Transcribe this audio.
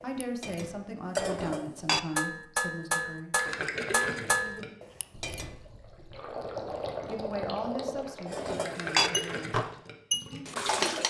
I dare say something ought to be done at some time, said Mr. Curry. Give away all his substance to the community.